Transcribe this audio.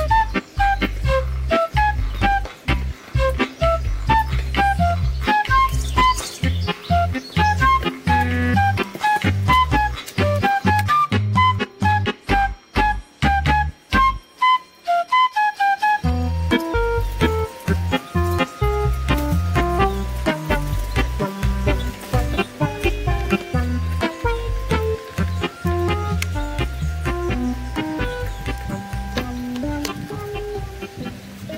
(no speech)